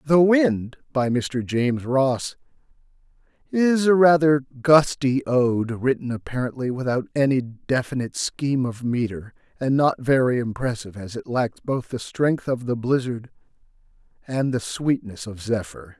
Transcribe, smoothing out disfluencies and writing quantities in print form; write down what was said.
The Wind by Mr. James Ross is a rather gusty ode written apparently without any definite scheme of meter, and not very impressive as it lacks both the strength of the blizzard and the sweetness of zephyr.